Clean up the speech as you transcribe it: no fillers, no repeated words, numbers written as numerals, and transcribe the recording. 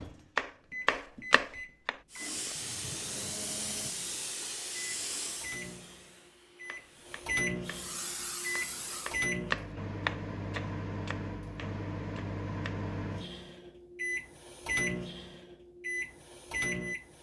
(no speech)